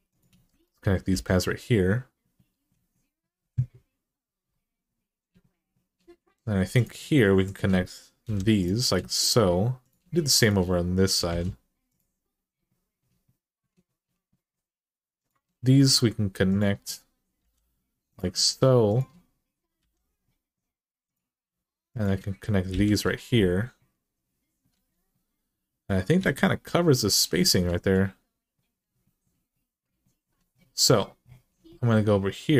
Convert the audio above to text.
connect these paths right here. And I think here we can connect these like so. Do the same over on this side. These we can connect like so. And I can connect these right here. And I think that kind of covers the spacing right there. So I'm going to go over here.